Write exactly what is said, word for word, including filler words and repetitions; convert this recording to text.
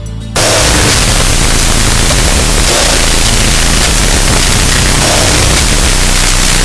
(no speech)